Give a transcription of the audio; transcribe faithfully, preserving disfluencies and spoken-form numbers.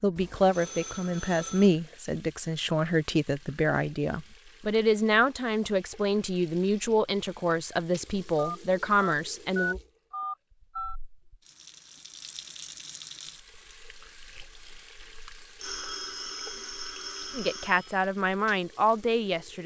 They'll be clever if they come in past me, said Vixen, showing her teeth at the bare idea. But it is now time to explain to you the mutual intercourse of this people, their commerce, and the... Get cats out of my mind all day yesterday.